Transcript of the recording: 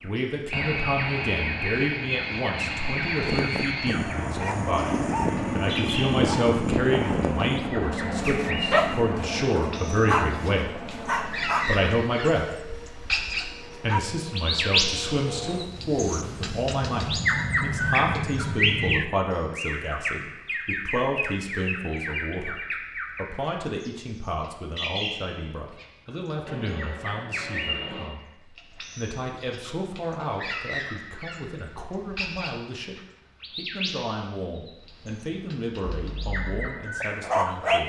wave that turned upon me again buried me at once 20 or 30 feet deep in its own body, and I could feel myself carried with mighty force and swiftness toward the shore a very great way. But I held my breath, and assisted myself to swim still forward with all my might. Mix half a teaspoonful of hydroxylic acid with 12 teaspoonfuls of water. Apply to the itching parts with an old shaving brush. A little afternoon I found the sea very calm, and the tide ebbed so far out that I could come within a quarter of a mile of the ship. Keep them dry and warm, and feed them liberally on warm and satisfying food.